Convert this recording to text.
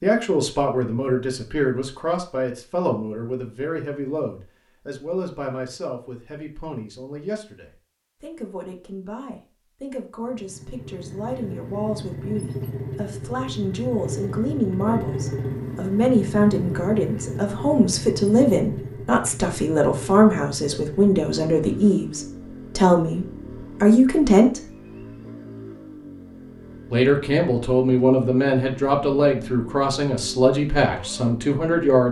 The actual spot where the motor disappeared was crossed by its fellow motor with a very heavy load, as well as by myself with heavy ponies only yesterday. Think of what it can buy. Think of gorgeous pictures lighting your walls with beauty, of flashing jewels and gleaming marbles, of many fountain gardens, of homes fit to live in, not stuffy little farmhouses with windows under the eaves. Tell me, are you content? Later, Campbell told me one of the men had dropped a leg through crossing a sludgy patch some 200 yards